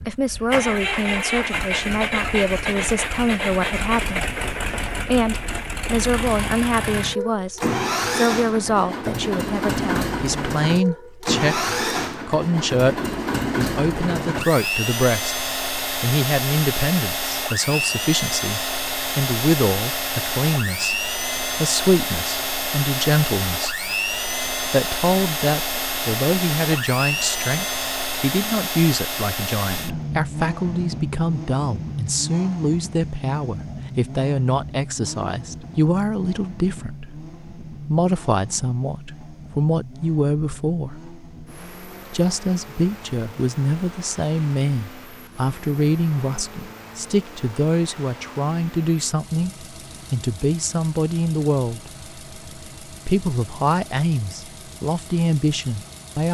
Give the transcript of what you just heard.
If Miss Rosalie came in search of her, she might not be able to resist telling her what had happened. And, miserable and unhappy as she was, Sylvia resolved that she would never tell. His plain, checked cotton shirt was open at the throat to the breast, and he had an independence, a self-sufficiency, and withal a cleanness, a sweetness, and a gentleness, that told that, although he had a giant's strength, he did not use it like a giant. Our faculties become dull and soon lose their power if they are not exercised. You are a little different, modified somewhat from what you were before. Just as Beecher was never the same man after reading Ruskin. Stick to those who are trying to do something and to be somebody in the world. People of high aims, lofty ambition,